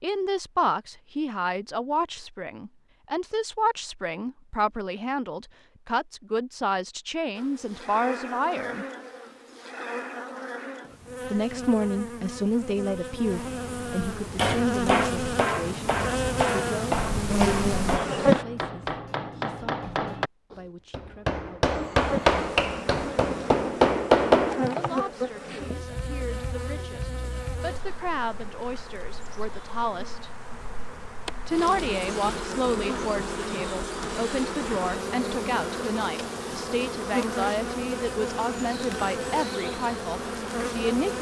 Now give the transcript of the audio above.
In this box, he hides a watch spring, and this watch spring, properly handled, cuts good-sized chains and bars of iron. The next morning, as soon as daylight appeared, and he could discern the nature of the situation, he sought a way by which he crept out. The lobster trees appeared the richest, but the crab and oysters were the tallest. Thénardier walked slowly towards the table, opened the drawer, and took out the knife. A state of anxiety that was augmented by every trifle. The enigma